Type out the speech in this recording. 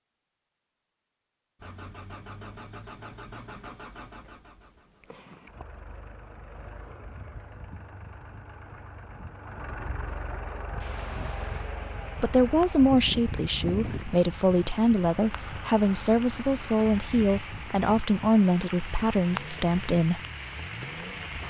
But there was a more shapely shoe, made of fully tanned leather, having serviceable sole and heel, and often ornamented with patterns stamped in.